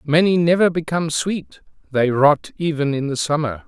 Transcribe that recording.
Many never become sweet. They rot even in the summer.